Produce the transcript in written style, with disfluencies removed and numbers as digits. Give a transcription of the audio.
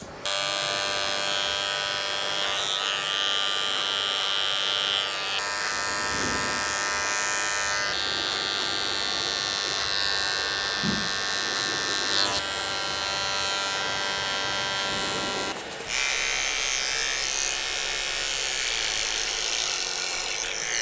(no speech)